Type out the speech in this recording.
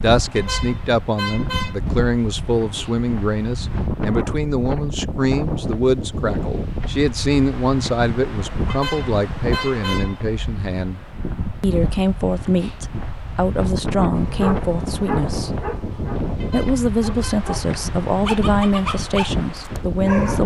Dusk had sneaked up on them. The clearing was full of swimming grayness, and between the woman's screams, the woods crackled. She had seen that one side of it was crumpled like paper in an impatient hand. Peter came forth meat. Out of the strong came forth sweetness. It was the visible synthesis of all the divine manifestations, the winds, the